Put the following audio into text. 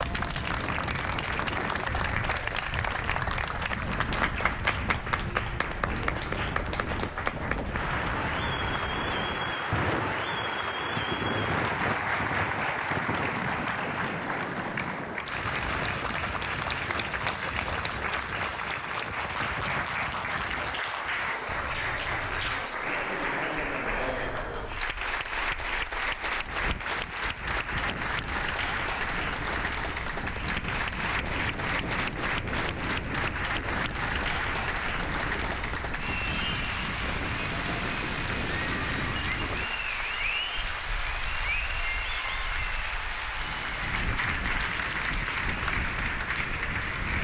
(no speech)